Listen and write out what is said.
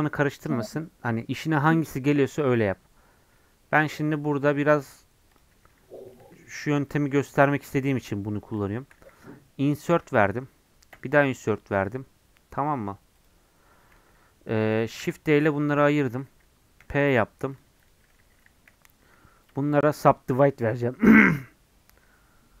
karıştırmasın. Hani işine hangisi geliyorsa öyle yap. Ben şimdi burada biraz şu yöntemi göstermek istediğim için bunu kullanıyorum. Insert verdim. Bir daha insert verdim. Tamam mı? Shift D ile bunları ayırdım. P yaptım. Bunlara subdivide vereceğim.